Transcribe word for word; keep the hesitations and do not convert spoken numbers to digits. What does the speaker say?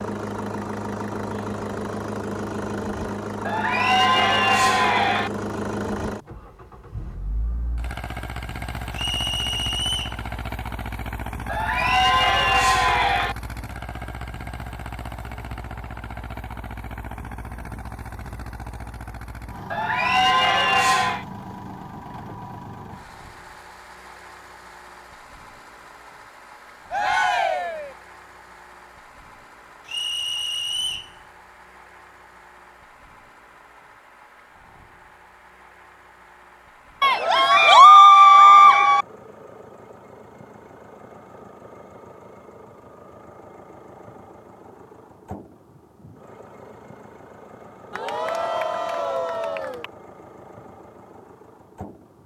(no speech)